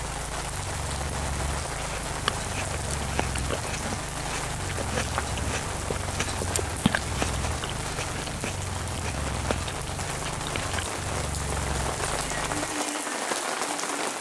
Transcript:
(no speech)